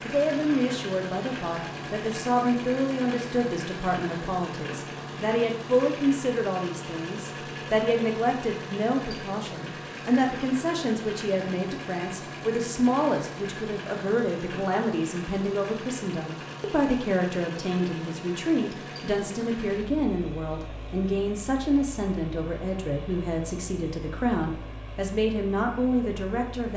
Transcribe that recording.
They had been reassured by the thought that their sovereign thoroughly understood this department of politics, that he had fully considered all these things, that he had neglected no precaution, and that the concessions which he had made to France were the smallest which could have averted the calamities impending over Christendom. By the character obtained in his retreat, Dunstan appeared again in the world, and gained such an ascendant over Edred, who had succeeded to the crown, as made him not only the director of